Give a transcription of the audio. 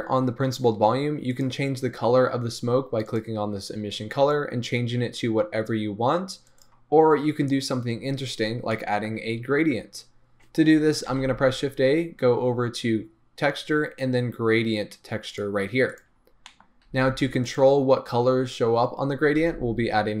On the principled volume, you can change the color of the smoke by clicking on this emission color and changing it to whatever you want, or you can do something interesting like adding a gradient. To do this, I'm going to press Shift A, go over to texture, and then gradient texture right here. Now to control what colors show up on the gradient, we'll be adding